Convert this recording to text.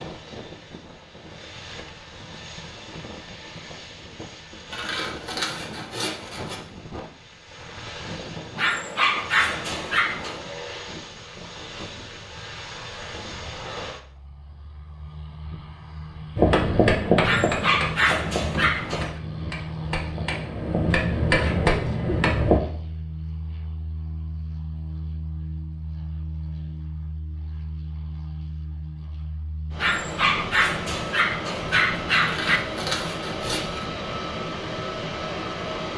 (no speech)